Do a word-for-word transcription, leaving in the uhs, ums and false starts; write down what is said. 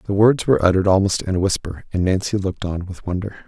The words were uttered almost in a whisper, and Nancy looked on with wonder.